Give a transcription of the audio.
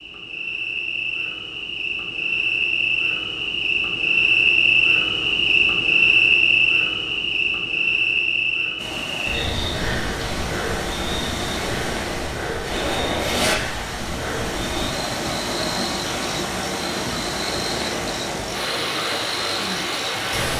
(no speech)